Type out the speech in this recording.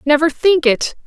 Never think it.